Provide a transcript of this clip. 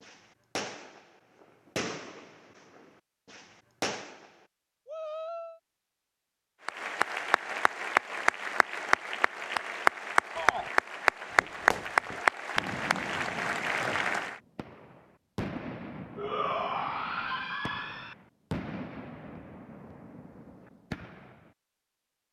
(no speech)